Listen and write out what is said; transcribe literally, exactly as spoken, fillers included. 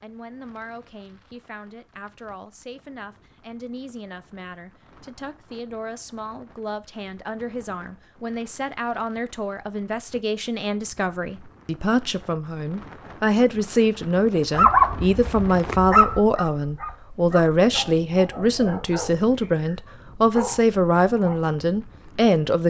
And when the morrow came, he found it, after all, safe enough and an easy enough matter to tuck Theodora's small, gloved hand under his arm when they set out on their tour of investigation and discovery. Departure from home, I had received no letter, either from my father or Owen, although Rashleigh had written to Sir Hildebrand of his safe arrival in London, and of the